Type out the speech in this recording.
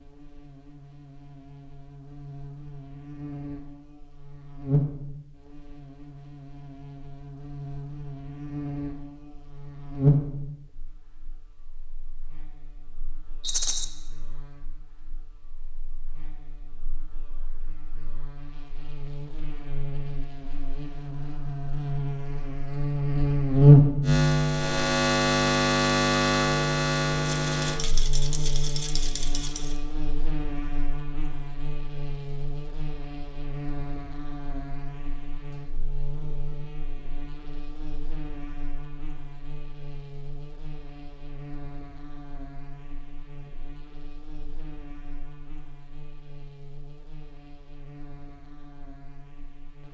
(no speech)